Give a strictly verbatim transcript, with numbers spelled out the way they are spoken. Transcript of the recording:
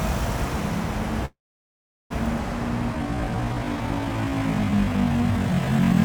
(no speech)